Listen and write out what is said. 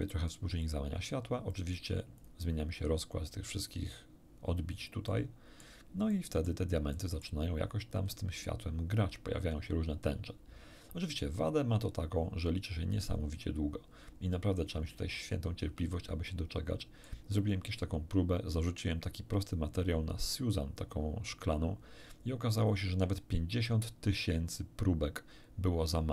trochę współczynnik zalania światła. Oczywiście zmienia mi się rozkład tych wszystkich odbić tutaj. No i wtedy te diamenty zaczynają jakoś tam z tym światłem grać. Pojawiają się różne tęcze. Oczywiście wadę ma to taką, że liczy się niesamowicie długo i naprawdę trzeba mieć tutaj świętą cierpliwość, aby się doczekać. Zrobiłem kiedyś taką próbę, zarzuciłem taki prosty materiał na Susan, taką szklaną i okazało się, że nawet 50 000 próbek było za mało.